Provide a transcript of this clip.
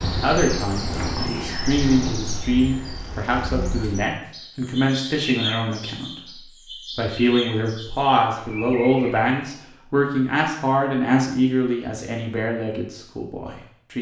Other times, they scream into the stream, perhaps up to the neck, and commence fishing on their own account. By feeling with their paws for low over banks, working as hard and as eagerly as any bare-legged schoolboy.